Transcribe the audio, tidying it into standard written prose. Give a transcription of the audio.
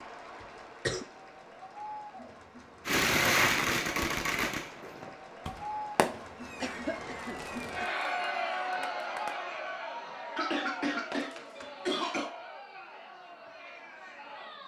(no speech)